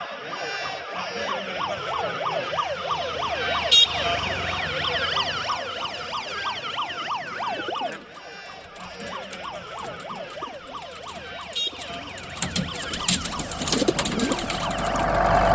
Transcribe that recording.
(no speech)